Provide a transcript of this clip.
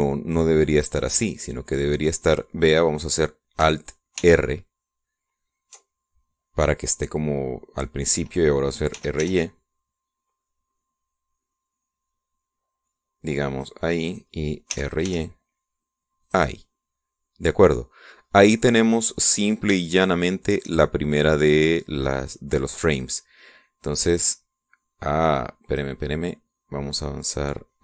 no debería estar así, sino que debería estar, vea, vamos a hacer Alt R para que esté como al principio y ahora hacer RY. Digamos ahí y RY. Ahí. De acuerdo. Ahí tenemos simple y llanamente la primera de los frames. Entonces, espéreme. Vamos a avanzar